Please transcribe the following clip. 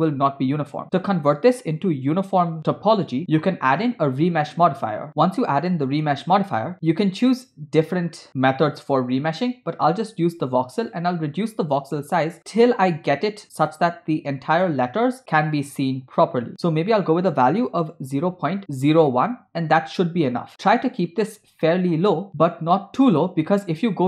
will not be uniform. To convert this into uniform topology, you can add in a remesh modifier. Once you add in the remesh modifier, you can choose different methods for remeshing, but I'll just use the voxel and I'll reduce the voxel size till I get it such that the entire letters can be seen properly. So maybe I'll go with a value of 0.01 and that should be enough. Try to keep this fairly low, but not too low, because if you go